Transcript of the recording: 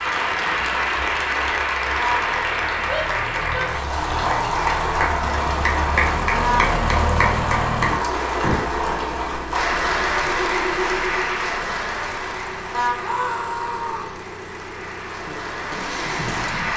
(no speech)